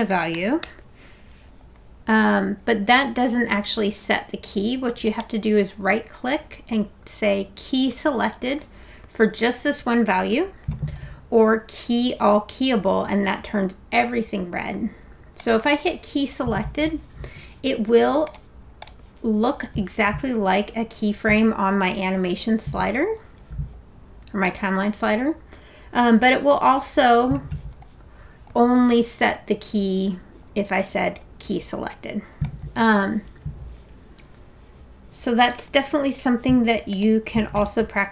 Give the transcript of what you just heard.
value. But that doesn't actually set the key. What you have to do is right click and say key selected for just this one value, or key all keyable, and that turns everything red. So if I hit key selected, it will look exactly like a keyframe on my animation slider or my timeline slider, but it will also only set the key if I said key selected. So that's definitely something that you can also practice